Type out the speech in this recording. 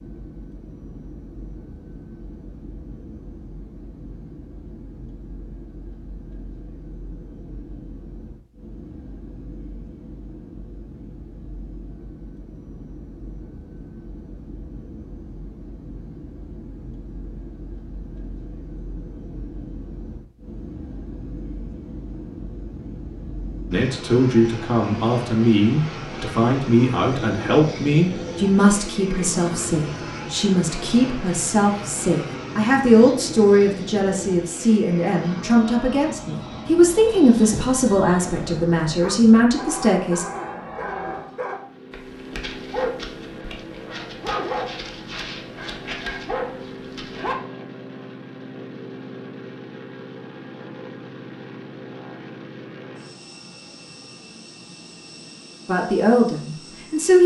Ned told you to come after me, to find me out and help me? You must keep herself safe. She must keep herself safe. I have the old story of the jealousy of C and M trumped up against me. He was thinking of this possible aspect of the matter as he mounted the staircase. About the Earldom, and so